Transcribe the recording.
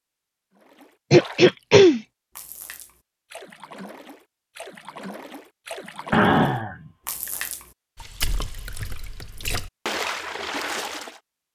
(no speech)